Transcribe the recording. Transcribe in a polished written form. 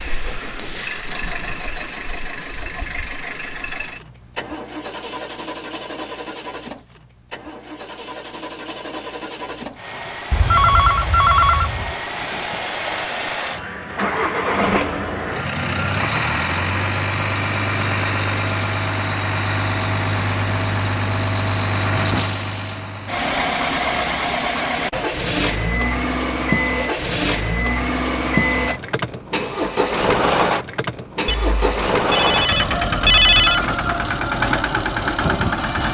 (no speech)